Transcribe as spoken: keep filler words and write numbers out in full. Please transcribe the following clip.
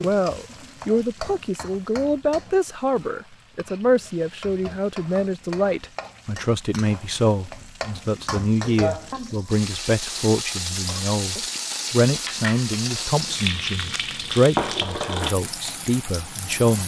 Well, you're the pluckiest little girl about this harbor. It's a mercy I've showed you how to manage the light. I trust it may be so, as that the new year will bring us better fortune than the old. Rennick sounding with Thompson machine. Drake to results deeper and shown